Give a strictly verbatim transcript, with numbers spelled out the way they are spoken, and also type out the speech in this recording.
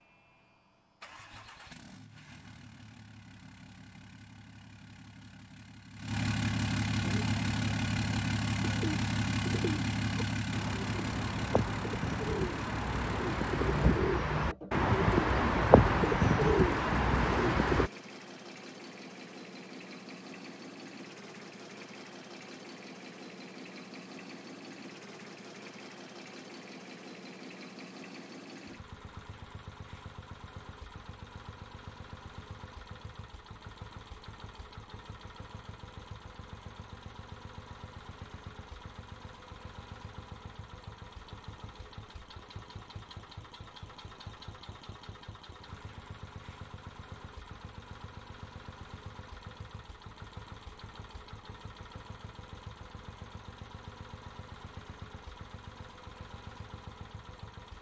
(no speech)